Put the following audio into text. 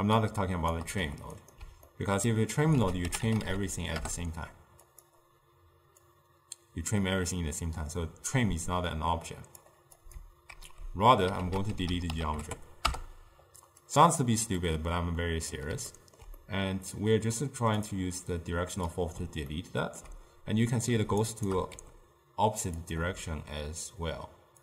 I'm not talking about the trim node, because if you trim node, you trim everything at the same time. You trim everything at the same time, so trim is not an object. Rather, I'm going to delete the geometry. Sounds to be stupid, but I'm very serious. And we're just trying to use the directional fork to delete that. And you can see it goes to opposite direction as well.